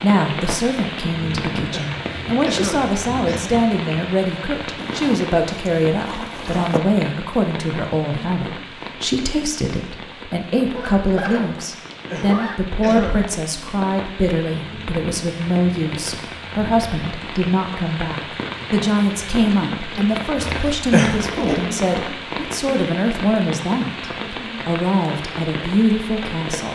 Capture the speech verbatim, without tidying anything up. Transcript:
Now the servant came into the kitchen, and when she saw the salad standing there ready cooked, she was about to carry it up, but on the way, according to her old habit, she tasted it and ate a couple of leaves. Then the poor princess cried bitterly, but it was with no use. Her husband did not come back. The giants came up, and the first pushed him with his foot and said, "What sort of an earthworm is that?" Arrived at a beautiful castle.